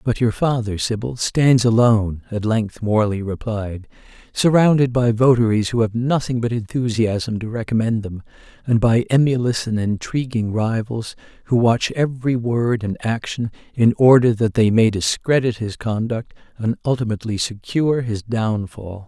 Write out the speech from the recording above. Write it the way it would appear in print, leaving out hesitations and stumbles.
"But your father, Sybil, stands alone," at length Morley replied, "surrounded by votaries who have nothing but enthusiasm to recommend them, and by emulous and intriguing rivals who watch every word and action in order that they may discredit his conduct and ultimately secure his downfall."